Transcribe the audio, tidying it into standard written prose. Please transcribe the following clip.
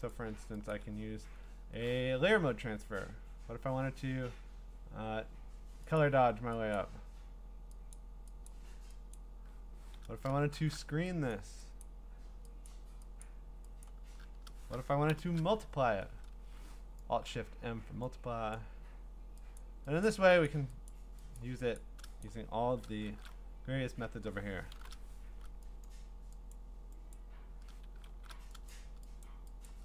So for instance, I can use a layer mode transfer. What if I wanted to color dodge my way up? What if I wanted to screen this? What if I wanted to multiply it? Alt-Shift-M for multiply. And in this way we can use it using all the various methods over here.